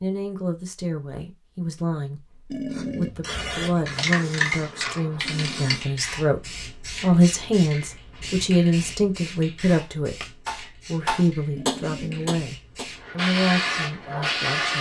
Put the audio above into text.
In an angle of the stairway, he was lying, with the blood running in dark streams from his mouth and his throat, while his hands, which he had instinctively put up to it, were feebly dropping away and relaxing in his blood.